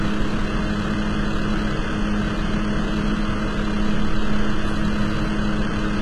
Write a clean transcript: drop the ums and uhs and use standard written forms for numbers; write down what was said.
(no speech)